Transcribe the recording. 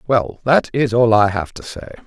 Well, that is all I have to say.